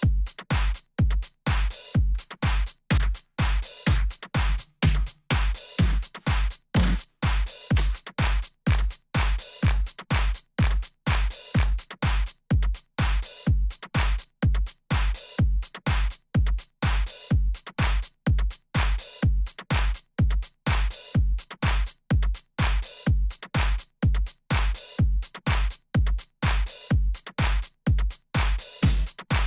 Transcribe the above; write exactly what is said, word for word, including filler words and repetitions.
(no speech)